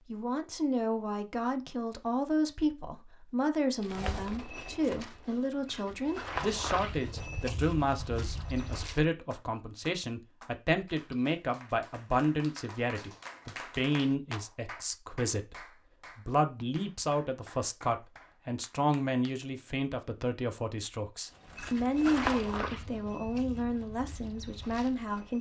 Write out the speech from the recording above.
You want to know why God killed all those people, mothers among them, too, and little children? This shortage, the drill masters, in a spirit of compensation, attempted to make up by abundant severity. The pain is exquisite. Blood leaps out at the first cut, and strong men usually faint after 30 or 40 strokes. Men may do if they will only learn the lessons which Madam How can